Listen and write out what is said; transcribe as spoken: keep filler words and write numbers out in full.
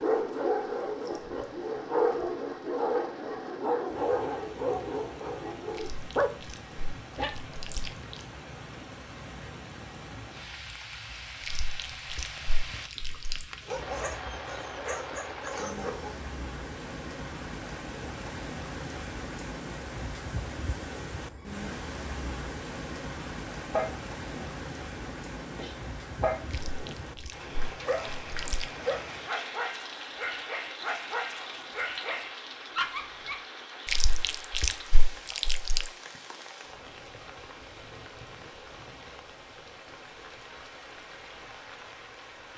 (no speech)